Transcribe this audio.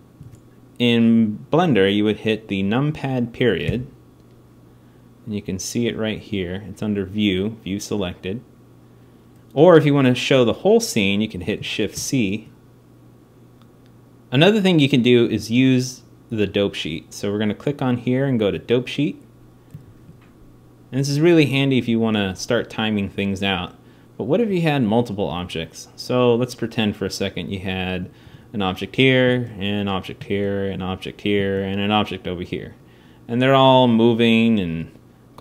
In Blender, you would hit the numpad period, and you can see it right here. It's under View, View Selected. Or if you want to show the whole scene, you can hit Shift-C. Another thing you can do is use the dope sheet. So we're going to click on here and go to dope sheet. And this is really handy if you want to start timing things out. But what if you had multiple objects? So let's pretend for a second you had an object here, an object here, an object here, and an object over here. And they're all moving and